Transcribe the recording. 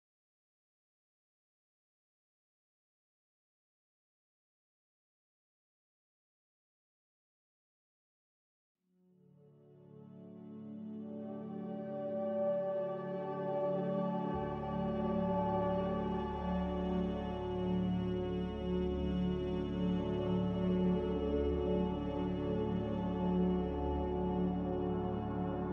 (no speech)